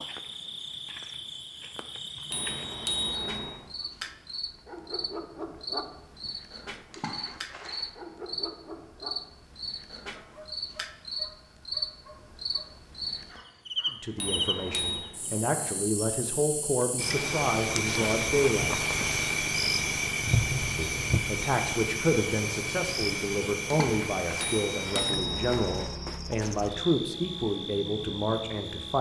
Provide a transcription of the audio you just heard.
To the information, and actually let his whole corps be surprised in broad daylight. Attacks which could have been successfully delivered only by a skilled and resolute general, and by troops equally able to march and to fight